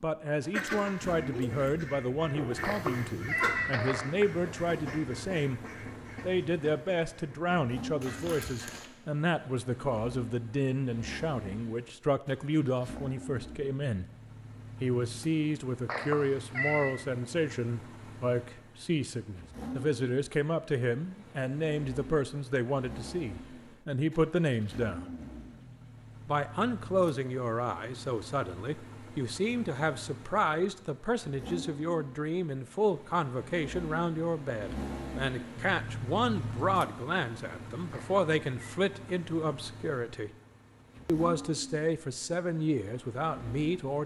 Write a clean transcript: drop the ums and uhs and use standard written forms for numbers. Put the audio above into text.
But as each one tried to be heard by the one he was talking to, and his neighbor tried to do the same, they did their best to drown each other's voices, and that was the cause of the din and shouting which struck Nekhludoff when he first came in. He was seized with a curious moral sensation, like seasickness. The visitors came up to him and named the persons they wanted to see, and he put the names down. By unclosing your eyes so suddenly, you seem to have surprised the personages of your dream in full convocation round your bed, and catch one broad glance at them before they can flit into obscurity. He was to stay for 7 years without meat or